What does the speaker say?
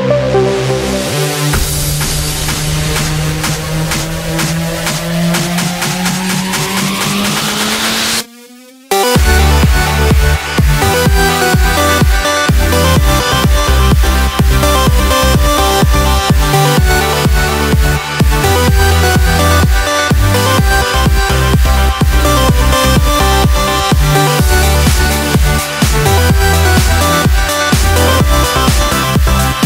(no speech)